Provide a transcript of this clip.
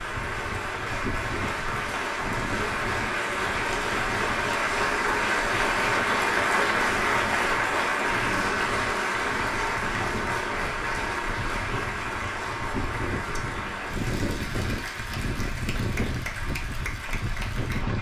(no speech)